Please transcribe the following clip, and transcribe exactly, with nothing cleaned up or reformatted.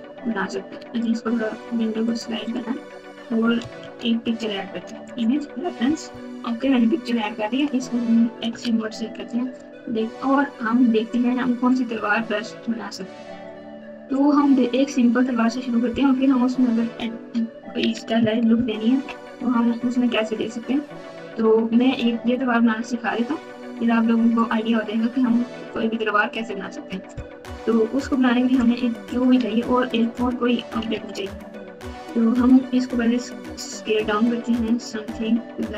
बना सकते हैं। इसको विंडो को स्लाइड करना और एक पिक्चर ऐड करते हैं, इमेज रेफरेंस। ओके, मैंने पिक्चर ऐड कर दिया, इसको हम एक्सट्रीम मोड से करते हैं देख और हम देखते हैं हम कौन सी तलवार प्लस बना सकते हैं। तो हम एक सिंपल तलवार से शुरू करते हैं और फिर हम उसमें अगर कोई स्टाइल लुक देनी है तो हम उसमें कैसे दे सकते हैं। तो मैं एक ये तलवार बनाना सिखा देता हूँ, फिर आप लोगों को आइडिया हो जाएगा कि हम कोई भी तलवार कैसे बना सकते हैं। तो उसको बनाने के लिए हमें एक क्यू भी चाहिए और एक और कोई ऑब्जेक्ट चाहिए। तो हम इसको पहले स्केल डाउन करते हैं समथिंग